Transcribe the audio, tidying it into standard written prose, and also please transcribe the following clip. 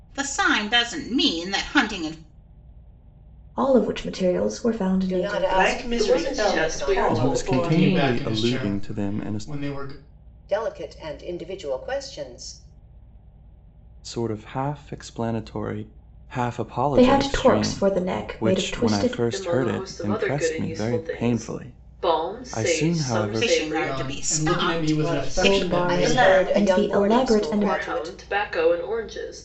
The sign doesn't mean that hunting and... All of which materials were found in the Black Mystery was continually alluding to them in a when they were delicate and individual questions. Sort of half-explanatory, half-apologetic. They had torques for the neck, which, when I first heard it, impressed me very painfully. I soon, however, fishing are to be stopped. Gold bars and the elaborate and tobacco and oranges.